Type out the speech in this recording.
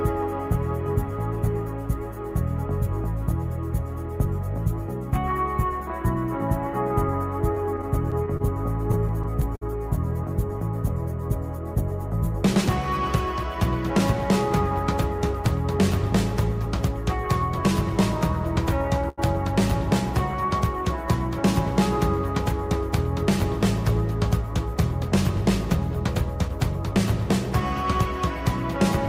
(no speech)